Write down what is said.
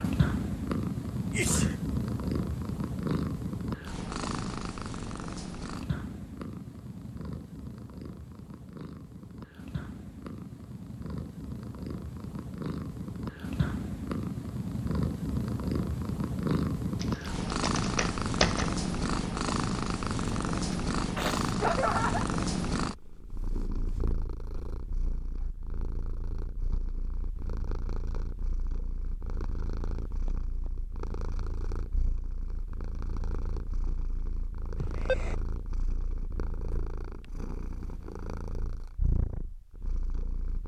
(no speech)